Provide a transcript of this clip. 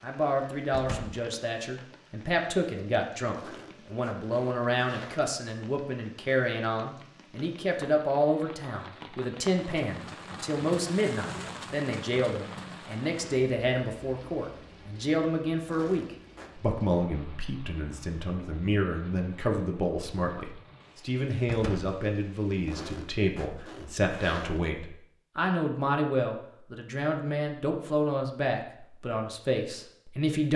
I borrowed $3 from Judge Thatcher, and Pap took it and got drunk, and went a-blowing around and cussing and whooping and carrying on, and he kept it up all over town with a tin pan until most midnight. Then they jailed him, and next day they had him before court, and jailed him again for a week. Buck Mulligan peeped an instant under the mirror and then covered the bowl smartly. Stephen hailed his upended valise to the table and sat down to wait. I knowed mighty well that a drowned man don't float on his back, but on his face. And if he